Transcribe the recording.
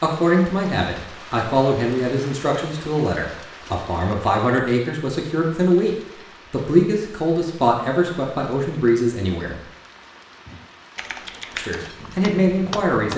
According to my habit, I followed Henrietta's instructions to the letter. A farm of 500 acres was secured within a week. The bleakest, coldest spot ever swept by ocean breezes anywhere. And had made inquiries